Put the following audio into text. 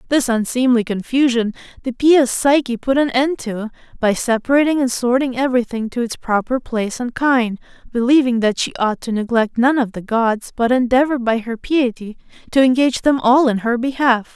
This unseemly confusion the pious psyche put an end to by separating and sorting everything to its proper place and kind, believing that she ought to neglect none of the gods, but endeavor by her piety to engage them all in her behalf.